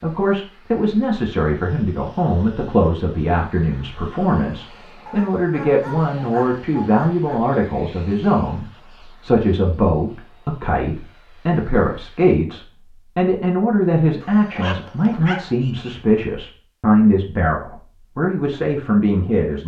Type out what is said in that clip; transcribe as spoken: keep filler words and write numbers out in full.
Of course, it was necessary for him to go home at the close of the afternoon's performance in order to get one or two valuable articles of his own, such as a boat, a kite, and a pair of skates, and in order that his actions might not seem suspicious. Behind this barrel, where he was safe from being hit as